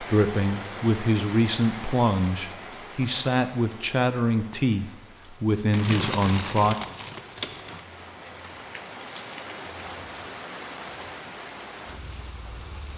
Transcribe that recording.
Dripping with his recent plunge, he sat with chattering teeth within his unfought.